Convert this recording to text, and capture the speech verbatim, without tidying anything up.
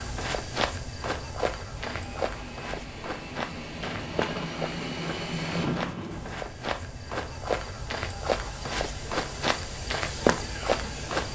(no speech)